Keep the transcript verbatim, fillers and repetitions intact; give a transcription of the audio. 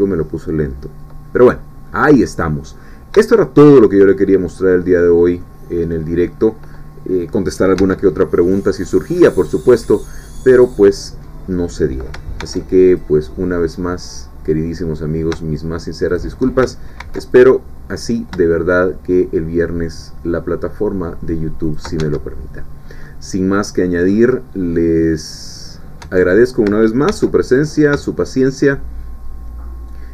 me lo puso lento. Pero bueno, ahí estamos. Esto era todo lo que yo le quería mostrar el día de hoy en el directo. Eh, contestar alguna que otra pregunta si surgía, por supuesto, pero pues no se dio. Así que pues una vez más, queridísimos amigos, mis más sinceras disculpas. Espero así de verdad que el viernes la plataforma de YouTube sí me lo permita. Sin más que añadir, les agradezco una vez más su presencia, su paciencia.